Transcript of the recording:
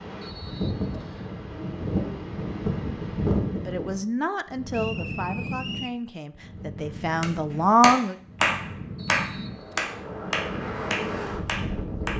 But it was not until the 5 o'clock train came that they found the long